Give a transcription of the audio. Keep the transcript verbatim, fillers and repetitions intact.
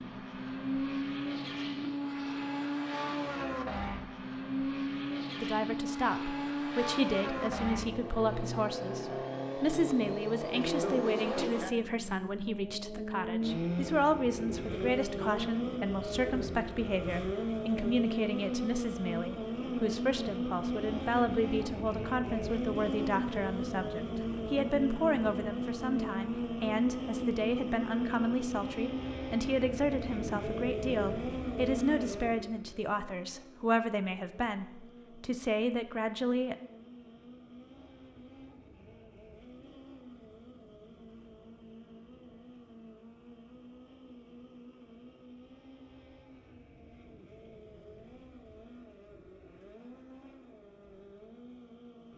the driver to stop, which he did as soon as he could pull up his horses. Missus Maylie was anxiously waiting to receive her son when he reached the cottage. These were all reasons for the greatest caution and most circumspect behaviour in communicating it to Missus Maylie, whose first impulse would infallibly be to hold a conference with the worthy doctor on the subject. He had been poring over them for some time, and, as the day had been uncommonly sultry, and he had exerted himself a great deal, it is no disparagement to the authors, whoever they may have been, to say that gradually